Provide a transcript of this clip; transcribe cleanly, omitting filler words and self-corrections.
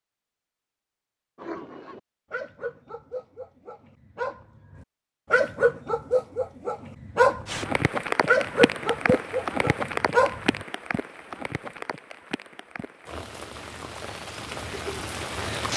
(no speech)